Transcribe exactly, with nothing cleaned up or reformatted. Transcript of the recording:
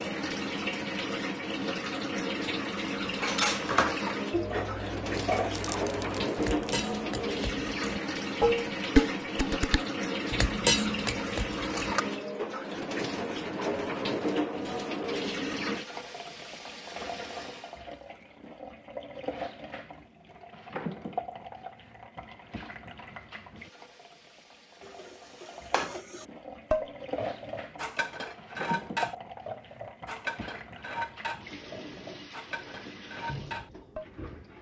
(no speech)